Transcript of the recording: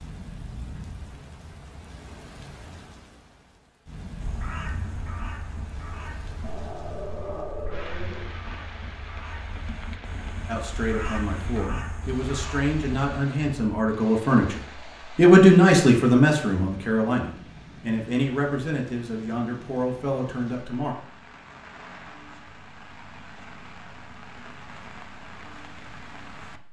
Out straight upon my floor, it was a strange and not unhandsome article of furniture. It would do nicely for the mess room on the Carolina, and if any representatives of yonder poor old fellow turned up tomorrow,